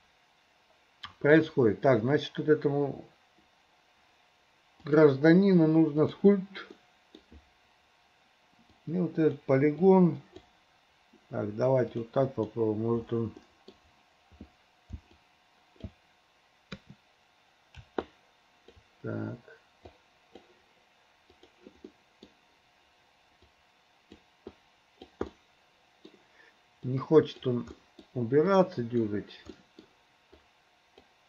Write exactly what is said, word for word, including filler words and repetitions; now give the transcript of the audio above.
происходит. Так, значит, вот этому гражданину нужно скульпт. И вот этот полигон. Так, давайте вот так попробуем. Может он... Так. Не хочет он убираться, дюжить.